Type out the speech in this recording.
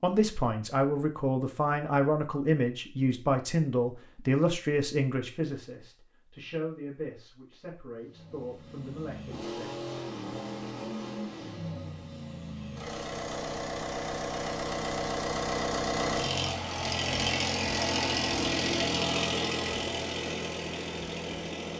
On this point I will recall the fine ironical image used by Tyndall, the illustrious English physicist, to show the abyss which separates thought from the molecular state.